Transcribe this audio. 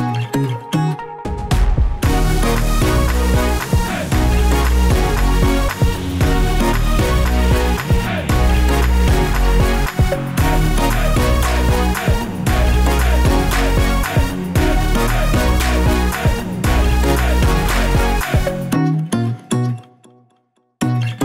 (no speech)